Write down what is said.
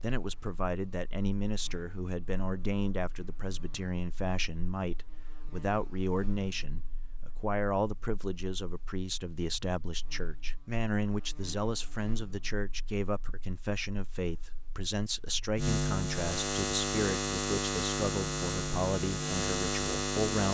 Then it was provided that any minister who had been ordained after the Presbyterian fashion might, without reordination, acquire all the privileges of a priest of the established church. The manner in which the zealous Friends of the Church gave up her confession of faith presents a striking contrast to the spirit with which they struggled for her polity and her ritual. Whole realms